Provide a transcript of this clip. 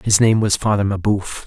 His name was Father Mabouf.